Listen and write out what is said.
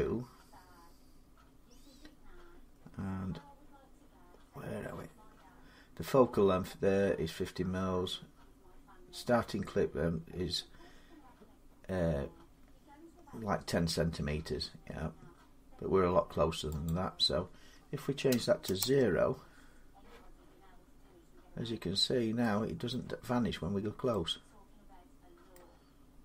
And where are we? The focal length there is 50 mils. Starting clip is like 10 centimeters. Yeah, but we're a lot closer than that. So if we change that to 0, as you can see now, it doesn't vanish when we go close.